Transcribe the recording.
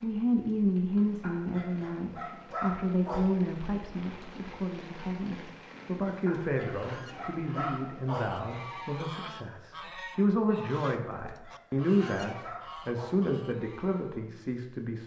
They had evening hymn singing every night, after they'd blown their pipe smokes 3/4 of heaven. For Barkilphedro to be Reed and Val was a success. He was overjoyed by it. He knew that, as soon as the declivity ceased to be